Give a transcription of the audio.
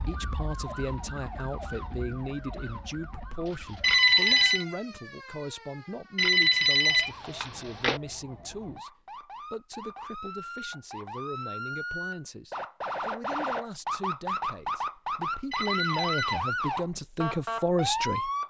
each part of the entire outfit being needed in due proportion, the loss in rental will correspond not merely to the lost efficiency of the missing tools, but to the crippled efficiency of the remaining appliances. But within the last 2 decades, the people in America have begun to think of forestry